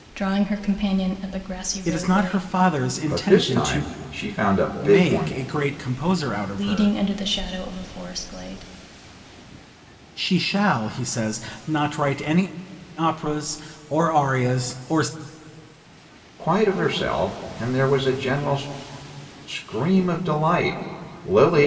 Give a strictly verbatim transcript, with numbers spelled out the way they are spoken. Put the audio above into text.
drawing her companion at the grassy roadway. It is not her father's intention but this time, to she found a big make one. a great composer out of leading her. Leading under the shadow of a forest glade. She shall, he says, not write any operas or arias or... Quiet of herself, and there was a general scream of delight. Lily